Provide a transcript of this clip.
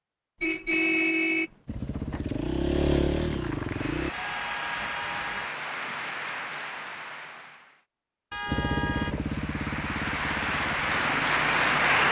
(no speech)